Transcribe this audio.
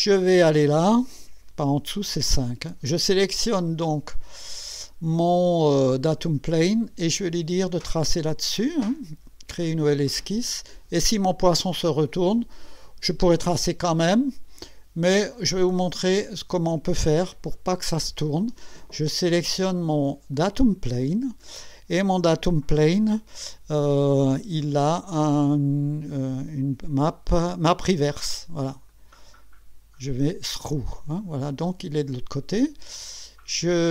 Je vais aller là, pas en dessous, c'est 5. Je sélectionne donc mon datum plane et je vais lui dire de tracer là-dessus, créer une nouvelle esquisse. Et si mon poisson se retourne, je pourrais tracer quand même, mais je vais vous montrer comment on peut faire pour pas que ça se tourne. Je sélectionne mon datum plane et mon datum plane, il a une map reverse. Voilà. Je vais through. Voilà, donc il est de l'autre côté.